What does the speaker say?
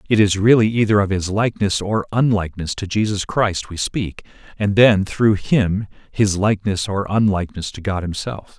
It is really either of His likeness or unlikeness to Jesus Christ we speak, and then through Him, His likeness or unlikeness to God Himself.